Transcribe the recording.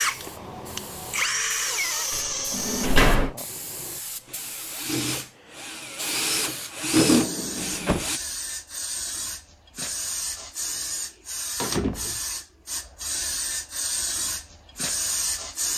(no speech)